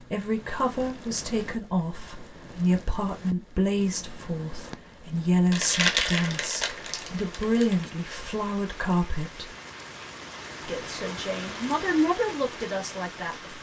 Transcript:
Every cover was taken off, and the apartment blazed forth in yellow silk damask and a brilliantly flowered carpet. "Good," said Jane. "Mother never looked at us like that before."